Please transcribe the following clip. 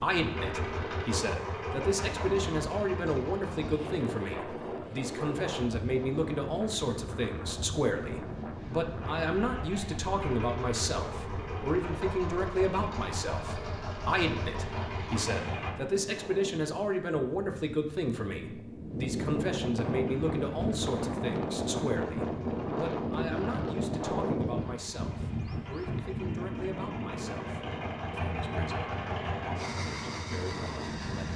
"I admit," he said, "that this expedition has already been a wonderfully good thing for me. These confessions have made me look into all sorts of things squarely. But I am not used to talking about myself, or even thinking directly about myself. I admit," he said, "that this expedition has already been a wonderfully good thing for me. These confessions have made me look into all sorts of things squarely. But I am not used to talking about myself, or even thinking directly about myself."